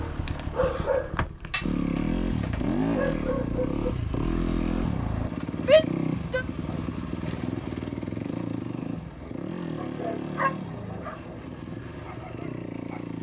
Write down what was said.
(no speech)